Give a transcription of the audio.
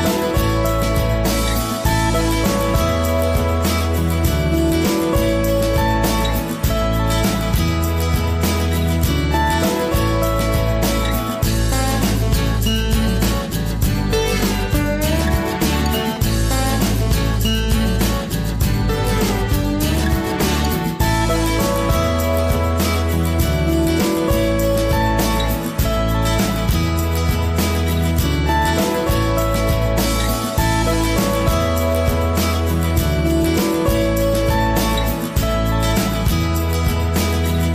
(no speech)